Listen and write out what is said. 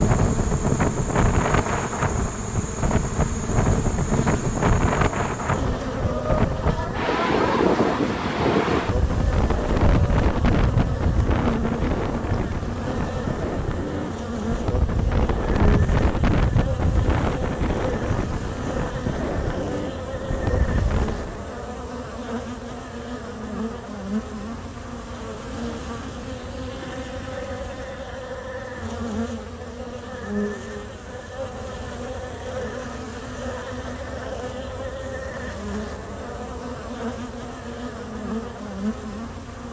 (no speech)